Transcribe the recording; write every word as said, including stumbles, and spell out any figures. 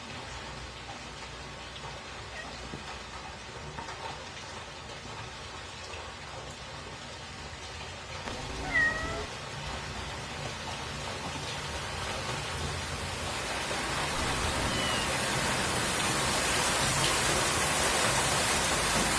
(no speech)